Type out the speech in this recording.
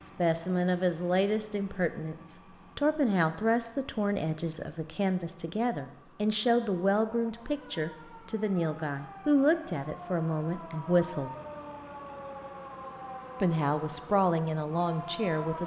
Specimen of his latest impertinence, Torpenhow thrust the torn edges of the canvas together and showed the well-groomed picture to the Nilghai, who looked at it for a moment and whistled. Torpenhow was sprawling in a long chair with a